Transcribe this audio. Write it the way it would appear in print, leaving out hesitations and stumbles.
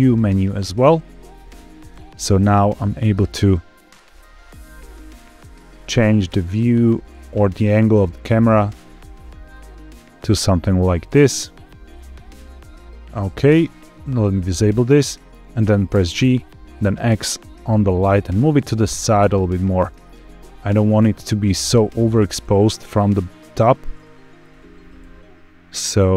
view menu as well. So now I'm able to change the view or the angle of the camera to something like this. Okay, let me disable this and then press G, then X on the light and move it to the side a little bit more. I don't want it to be so overexposed from the top. So